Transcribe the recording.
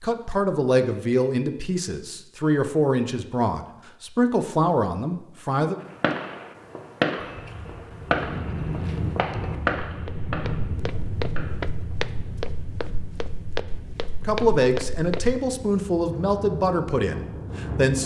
Cut part of the leg of veal into pieces, 3 or 4 inches broad. Sprinkle flour on them, fry them. A couple of eggs and a tablespoonful of melted butter put in. Then